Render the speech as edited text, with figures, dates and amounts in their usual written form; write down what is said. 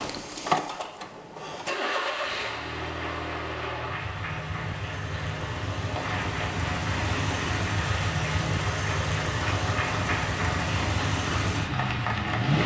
(no speech)